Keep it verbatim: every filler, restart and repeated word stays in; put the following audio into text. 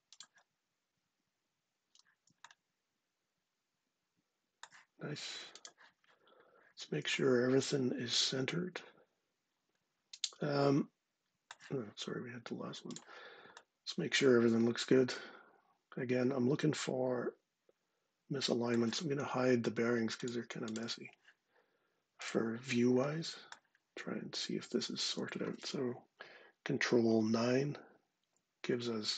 Nice. Let's make sure everything is centered. Um, oh, sorry, we had the last one. Let's make sure everything looks good. Again, I'm looking for misalignments. I'm going to hide the bearings because they're kind of messy for view-wise. Try and see if this is sorted out. So control nine gives us